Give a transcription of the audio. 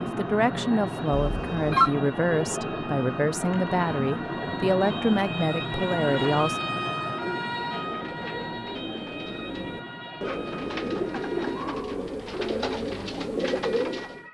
If the direction of flow of current be reversed by reversing the battery, the electromagnetic polarity also.